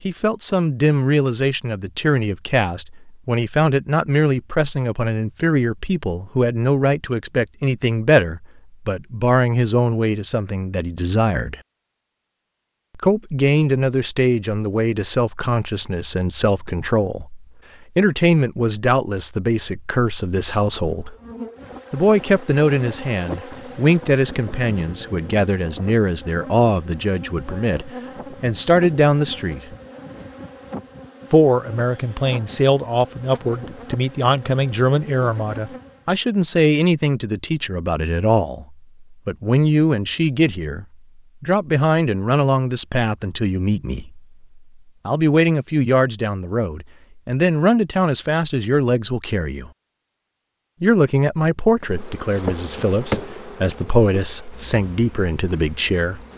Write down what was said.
He felt some dim realization of the tyranny of caste when he found it not merely pressing upon an inferior people who had no right to expect anything better, but barring his own way to something that he desired. Cope gained another stage on the way to self-consciousness and self-control. Entertainment was doubtless the basic curse of this household. The boy kept the note in his hand, winked at his companions, who had gathered as near as their awe of the judge would permit, and started down the street. 4 American planes sailed off and upward to meet the oncoming German air armada. I shouldn't say anything to the teacher about it at all, but when you and she get here, drop behind and run along this path until you meet me. I'll be waiting a few yards down the road, and then run to town as fast as your legs will carry you. You're looking at my portrait, declared Mrs. Phillips, as the poetess sank deeper into the big chair.